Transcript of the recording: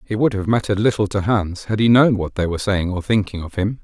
It would have mattered little to Hans had he known what they were saying or thinking of him.